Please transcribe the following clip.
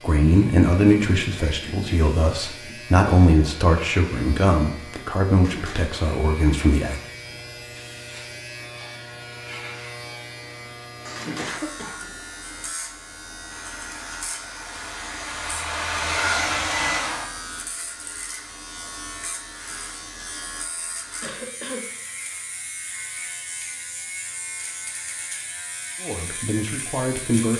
Grain and other nutritious vegetables yield us not only the starch, sugar, and gum, the carbon which protects our organs from the acid. That is required to convert